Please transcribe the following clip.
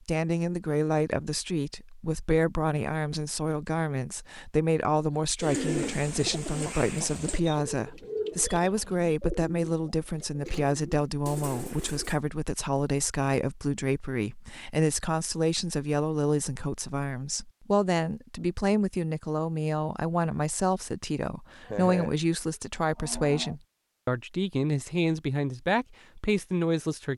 Standing in the gray light of the street, with bare brawny arms and soiled garments, they made all the more striking the transition from the brightness of the piazza. The sky was gray, but that made little difference in the Piazza del Duomo, which was covered with its holiday sky of blue drapery, and its constellations of yellow lilies and coats of arms. "Well then, to be plain with you, Niccolo mio, I want it myself," said Tito, knowing it was useless to try persuasion. The Archdeacon, his hands behind his back, paced the noiseless